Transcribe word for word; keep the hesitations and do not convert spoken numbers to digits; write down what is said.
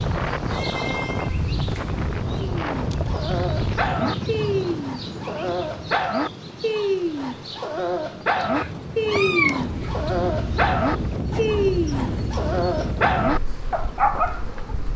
(no speech)